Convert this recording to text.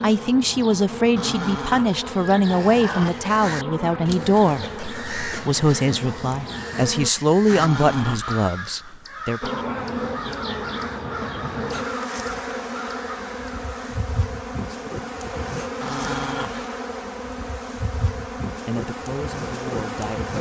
I think she was afraid she'd be punished for running away from the tower without any door," was Jose's reply, as he slowly unbuttoned his gloves. And at the close of the war died of